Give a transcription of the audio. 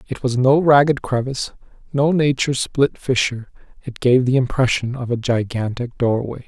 It was no ragged crevice, no nature-split fissure. It gave the impression of a gigantic doorway.